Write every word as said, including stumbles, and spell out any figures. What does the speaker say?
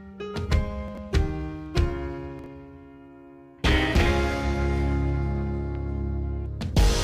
(no speech)